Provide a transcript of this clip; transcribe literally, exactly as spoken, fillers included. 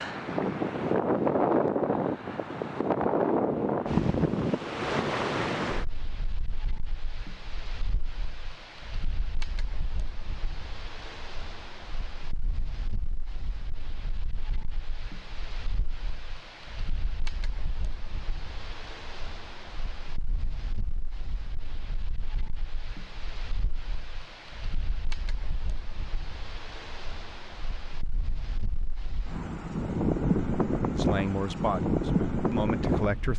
Langmore's body. Moment to collect her